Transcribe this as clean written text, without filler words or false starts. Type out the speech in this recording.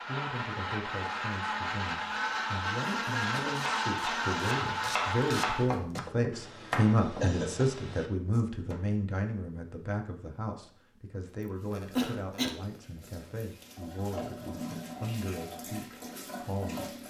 Feed into the whole transference began, and one another suit, the waiter, very pale in the face, came up and insisted that we move to the main dining room at the back of the house, because they were going to put out the lights in the cafe. The roar could be the thunder of feet falling.